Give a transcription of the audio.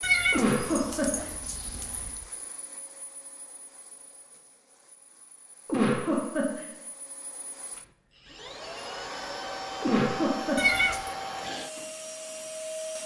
(no speech)